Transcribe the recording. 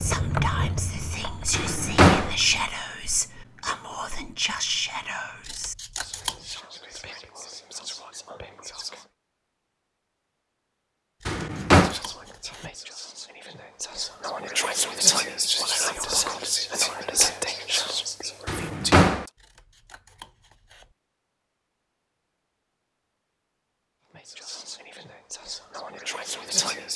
Sometimes the things you see in the shadows are more than just shadows. No one tries with the tires, just like themselves, and no one does No one tries with the tires.